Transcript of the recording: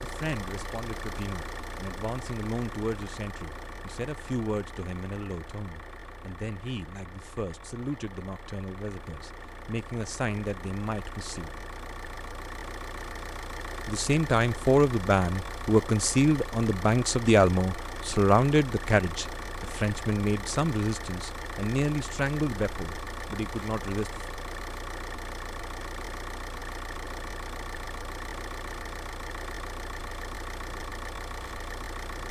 "Friend," responded Coutinho, and advancing alone towards the sentry, he said a few words to him in a low tone, and then he, like the first, saluted the nocturnal visitors, making a sign that they might proceed. At the same time, 4 of the band, who were concealed on the banks of the Almo, surrounded the carriage. The Frenchman made some resistance and nearly strangled Beppo, but he could not resist.